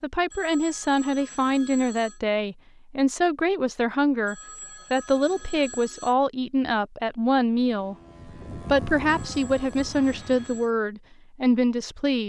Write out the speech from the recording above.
The piper and his son had a fine dinner that day, and so great was their hunger that the little pig was all eaten up at one meal. But perhaps he would have misunderstood the word and been displeased